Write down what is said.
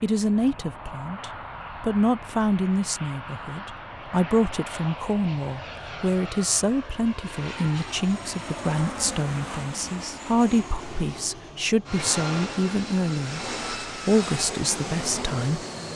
It is a native plant, but not found in this neighbourhood. I brought it from Cornwall, where it is so plentiful in the chinks of the granite stone fences. Hardy poppies should be sown even earlier. August is the best time.